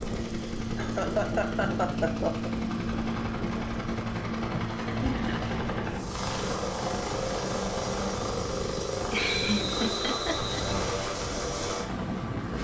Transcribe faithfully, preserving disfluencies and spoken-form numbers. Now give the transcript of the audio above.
(no speech)